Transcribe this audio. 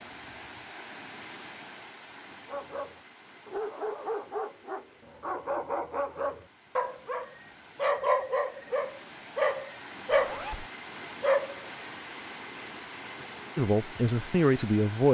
Interval is a theory to be avoided.